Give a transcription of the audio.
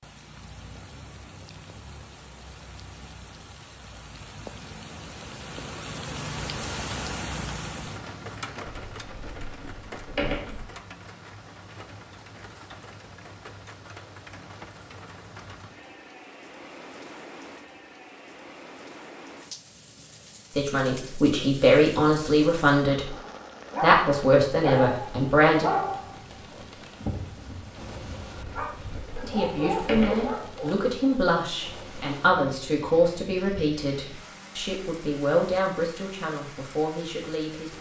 Money, which he very honestly refunded. That was worse than ever, and Brandon... Isn't he a beautiful man? Look at him blush, and others too coarse to be repeated. The ship would be well down Bristol Channel before he should leave his